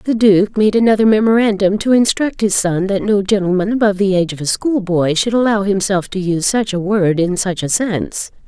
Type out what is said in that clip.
The Duke made another memorandum to instruct his son that no gentleman above the age of a schoolboy should allow himself to use such a word in such a sense.